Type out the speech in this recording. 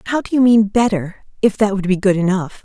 How do you mean better, if that would be good enough?